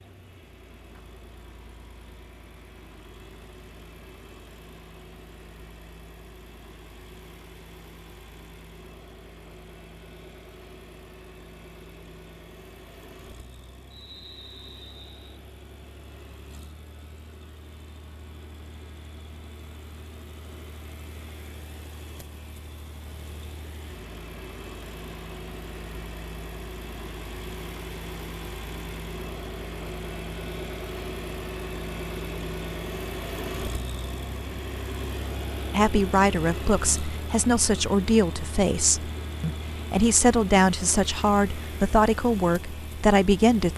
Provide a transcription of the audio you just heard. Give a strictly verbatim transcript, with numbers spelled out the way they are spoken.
Happy writer of books has no such ordeal to face, and he settled down to such hard, methodical work that I began to